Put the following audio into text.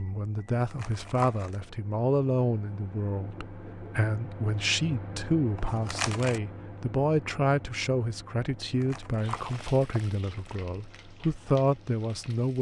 when the death of his father left him all alone in the world. And when she too passed away, the boy tried to show his gratitude by comforting the little girl, who thought there was no